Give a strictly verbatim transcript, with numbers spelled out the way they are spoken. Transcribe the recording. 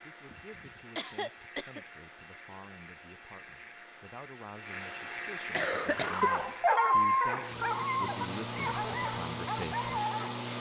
This was good that she was chance to penetrate to the far end of the apartment without arousing the suspicion of the man who doubtless would be listening to the conversation.